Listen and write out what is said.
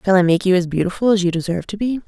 Can I make you as beautiful as you deserve to be?